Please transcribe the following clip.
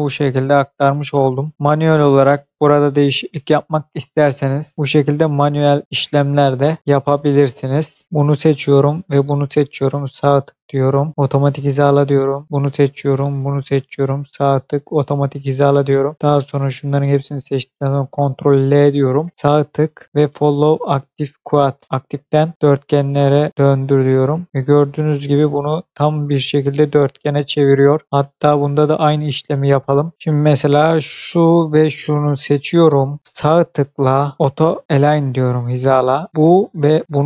bu şekilde aktarmış oldum. Manuel olarak burada değişiklik yapmak isterseniz bu şekilde manuel işlemler de yapabilirsiniz. Bunu seçiyorum ve bunu seçiyorum. Sağ tık diyorum. Otomatik hizala diyorum. Bunu seçiyorum. Bunu seçiyorum. Sağ tık otomatik hizala diyorum. Daha sonra şunların hepsini seçtikten sonra Ctrl L diyorum. Sağ tık ve Follow Active Quad. Aktiften dörtgenlere döndür diyorum. Ve gördüğünüz gibi bunu tam bir şekilde dörtgene çeviriyor. Hatta bunda da aynı işlemi yapalım. Şimdi mesela şu ve şunu seçiyorum. Sağ tıkla Auto Align diyorum. Hizala. Bu ve bunu